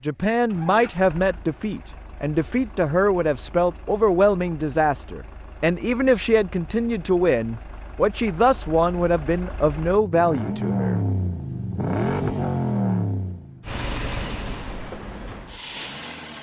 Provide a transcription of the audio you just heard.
Japan might have met defeat, and defeat to her would have spelt overwhelming disaster. And even if she had continued to win, what she thus won would have been of no value to her.